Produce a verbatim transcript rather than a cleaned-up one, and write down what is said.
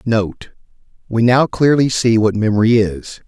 Note: we now clearly see what memory is.